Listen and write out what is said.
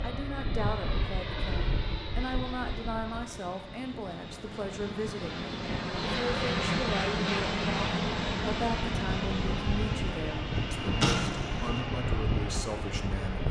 I do not doubt it, replied the Count, and I will not deny myself and Blanche the pleasure of visiting you. If you are finished the right, you will about the time when we can meet you there. Unutterably selfish man.